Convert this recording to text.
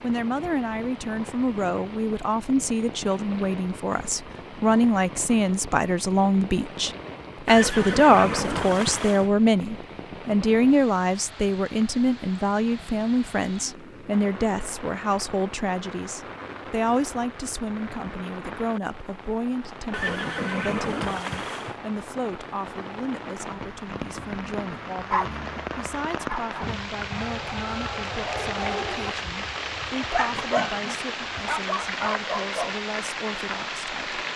When their mother and I returned from a row, we would often see the children waiting for us, running like sand spiders along the beach. As for the dogs, of course, there were many, and during their lives they were intimate and valued family friends, and their deaths were household tragedies. They always liked to swim in company with a grown-up of buoyant temperament and inventive mind, and the float offered limitless opportunities for enjoyment while bathing. Besides profiting by the more economical books on education, we profited by certain essays and articles of a less orthodox type.